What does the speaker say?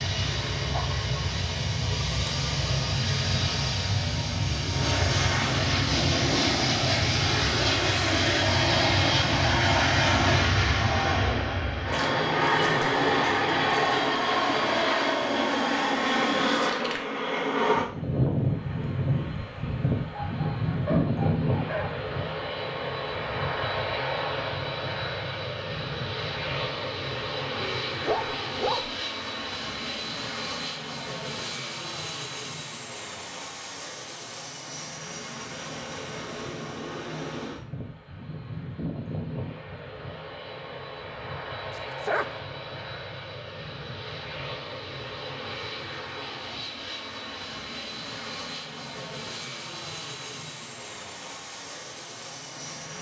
(no speech)